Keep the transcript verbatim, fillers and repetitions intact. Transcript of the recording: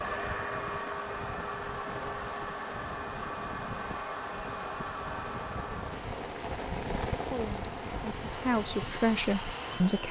Paul and his house of treasure and a